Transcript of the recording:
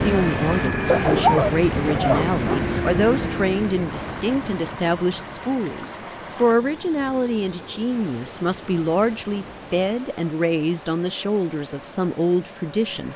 The only artists who can show great originality are those trained in distinct and established schools. For originality and genius must be largely fed and raised on the shoulders of some old tradition,